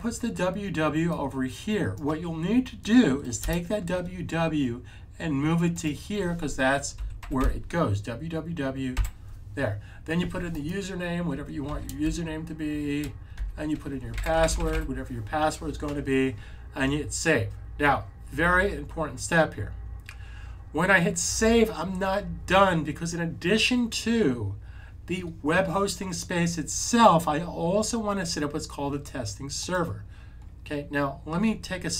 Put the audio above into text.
puts the WW over here. What you'll need to do is take that WW and move it to here because that's where it goes. WWW there. Then you put in the username, whatever you want your username to be, and you put in your password, whatever your password is going to be, and you hit save. Now, very important step here. When I hit save, I'm not done because in addition to the web hosting space itself, I also want to set up what's called a testing server. Okay, now let me take a second.